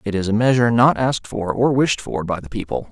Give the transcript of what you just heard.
It is a measure not asked for or wished for by the people.